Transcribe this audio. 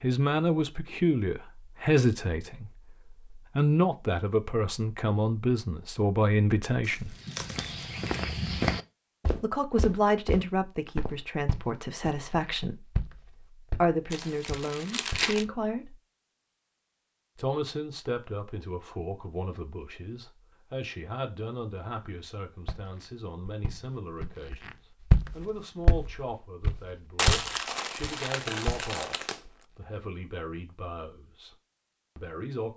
His manner was peculiar, hesitating, and not that of a person come on business or by invitation. Lecoq was obliged to interrupt the keeper's transports of satisfaction. "Are the prisoners alone?" he inquired. Thomasin stepped up into a fork of one of the bushes, as she had done under happier circumstances on many similar occasions, and with a small chopper that they had brought, she began to lop off the heavily berried boughs. Berries